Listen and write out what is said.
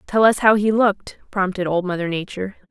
"Tell us how he looked," prompted Old Mother Nature.